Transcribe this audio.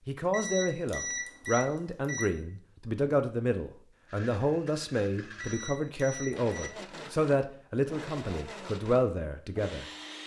He caused there a hillock, round and green, to be dug out of the middle, and the hole thus made to be covered carefully over, so that a little company could dwell there together.